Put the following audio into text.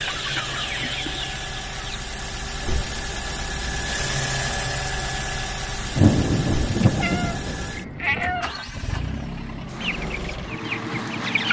(no speech)